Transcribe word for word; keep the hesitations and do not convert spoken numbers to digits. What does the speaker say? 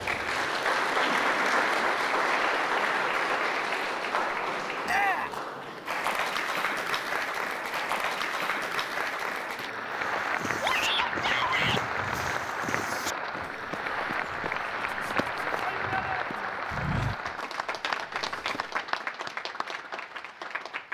(no speech)